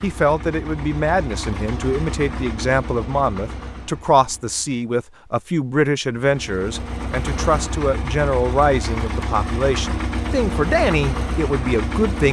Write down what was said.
He felt that it would be madness in him to imitate the example of Monmouth, to cross the sea with a few British adventurers, and to trust to a general rising of the population. Thing for Danny, it would be a good thing